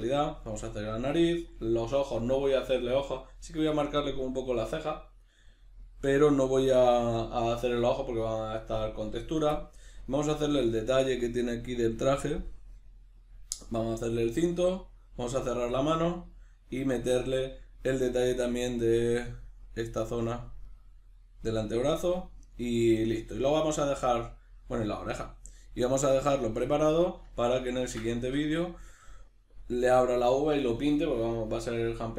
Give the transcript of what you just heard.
Vamos a hacer la nariz, los ojos, no voy a hacerle ojos, sí que voy a marcarle como un poco la ceja, pero no voy a hacerle los ojos porque van a estar con textura. Vamos a hacerle el detalle que tiene aquí del traje, vamos a hacerle el cinto, vamos a cerrar la mano y meterle el detalle también de esta zona del antebrazo y listo. Y lo vamos a dejar, bueno, en la oreja, y vamos a dejarlo preparado para que en el siguiente vídeo le abra la uva y lo pinte, porque va a ser el handpaint.